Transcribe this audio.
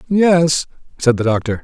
"Yes," said the doctor.